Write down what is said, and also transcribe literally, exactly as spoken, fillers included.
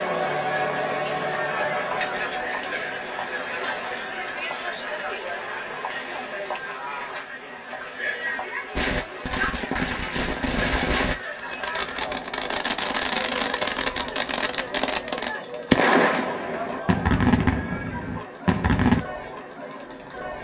(no speech)